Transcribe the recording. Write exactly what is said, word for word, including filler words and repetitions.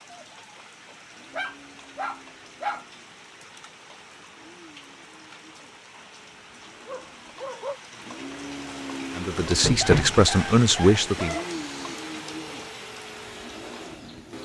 And that the deceased had expressed an earnest wish that he